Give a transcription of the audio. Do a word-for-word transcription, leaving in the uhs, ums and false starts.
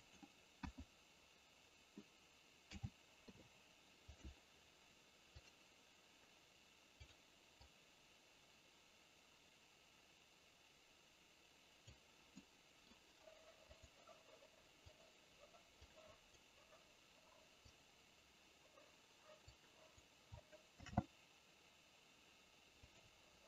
(no speech)